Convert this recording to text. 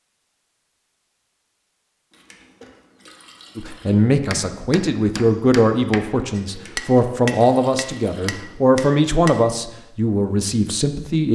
And make us acquainted with your good or evil fortunes, for from all of us together, or from each one of us, you will receive sympathy